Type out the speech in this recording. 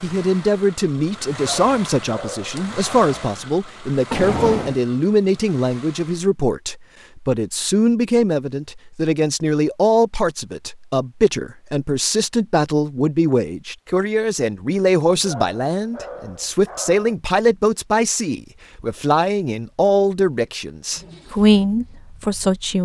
He had endeavored to meet and disarm such opposition, as far as possible, in the careful and illuminating language of his report. But it soon became evident that against nearly all parts of it, a bitter and persistent battle would be waged. Couriers and relay horses by land, and swift-sailing pilot boats by sea, were flying in all directions. Queen, for such